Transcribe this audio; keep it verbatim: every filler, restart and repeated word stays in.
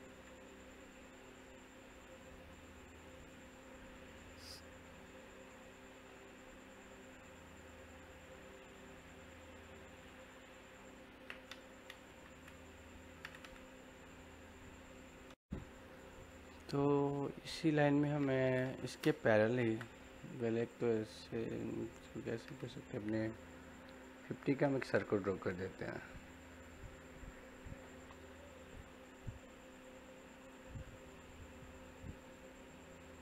तो इसी लाइन में हमें इसके पैरेलल ही पहले तो ऐसे कैसे कर सकते हैं, अपने फिफ्टी का हम एक सर्कल ड्रॉ कर देते हैं।